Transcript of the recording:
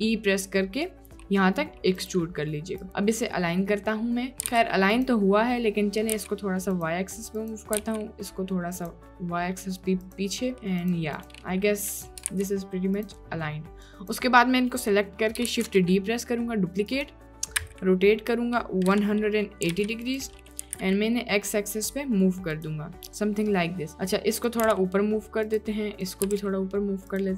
ई press करके यहाँ तक एक्सट्रूड कर लीजिएगा। अब इसे अलाइन करता हूँ मैं। खैर अलाइन तो हुआ है, लेकिन चले इसको थोड़ा सा वाई एक्सिस पे मूव करता हूँ, इसको थोड़ा सा वाई एक्सिस पे पीछे, एंड या I guess this is pretty much aligned. उसके बाद मैं इनको सेलेक्ट करके शिफ्ट डी प्रेस करूँगा, डुप्लीकेट, रोटेट करूँगा 180 डिग्रीज, एंड मैंने एक्स एक्सिस पे मूव कर दूंगा समथिंग लाइक दिस। अच्छा, इसको थोड़ा ऊपर मूव कर देते हैं, इसको भी थोड़ा ऊपर मूव कर लेते हैं।